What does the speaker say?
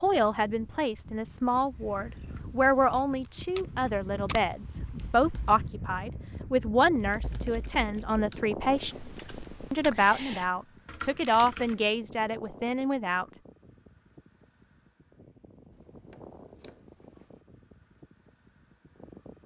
Hoyle had been placed in a small ward where were only 2 other little beds, both occupied, with 1 nurse to attend on the 3 patients. He wandered about and about, took it off and gazed at it within and without.